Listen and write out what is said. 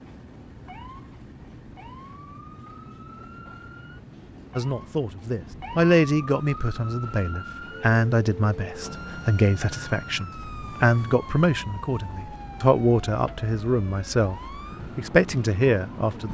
has not thought of this. My lady got me put under the bailiff, and I did my best, and gained satisfaction, and got promotion accordingly. Hot water up to his room myself, expecting to hear, after